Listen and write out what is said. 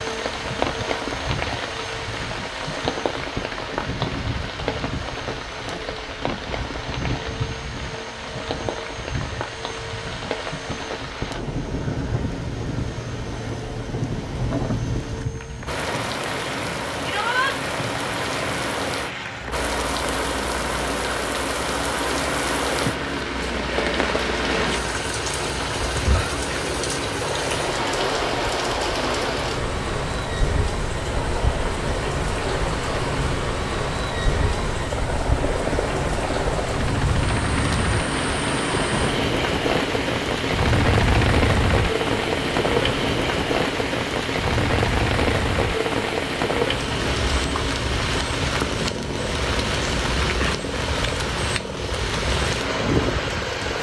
(no speech)